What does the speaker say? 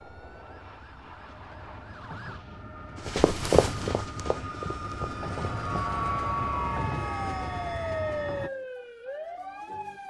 (no speech)